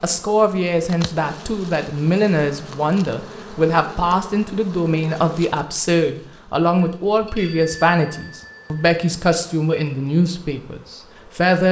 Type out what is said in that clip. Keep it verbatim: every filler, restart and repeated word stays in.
A score of years hence that too that Milner's wonder will have passed into the domain of the absurd, along with all previous vanities. Becky's costume were in the newspapers. Feather